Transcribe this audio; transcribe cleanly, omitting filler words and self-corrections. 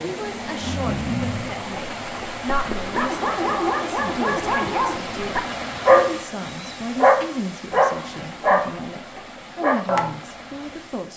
He was a short, thick-set man, not noticed by Alice until his tenderness was due. "And besides, why do you feel any tears?" said she, looking at Nick. "Oh, my dear miss, where are the folks